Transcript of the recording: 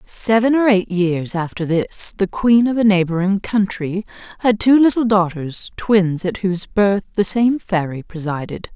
7 or 8 years after this, the queen of a neighbouring country had 2 little daughters, twins, at whose birth the same fairy presided.